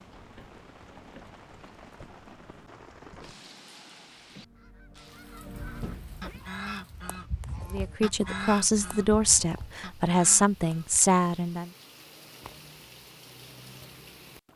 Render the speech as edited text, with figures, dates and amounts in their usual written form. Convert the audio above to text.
A creature that crosses the doorstep, but has something sad and